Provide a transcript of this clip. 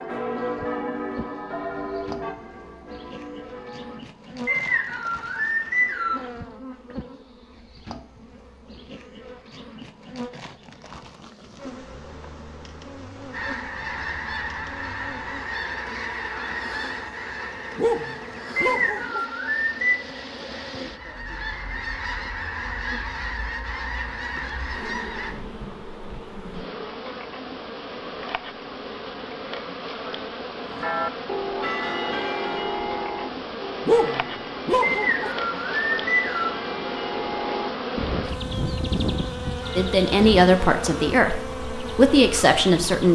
Than any other parts of the Earth, with the exception of certain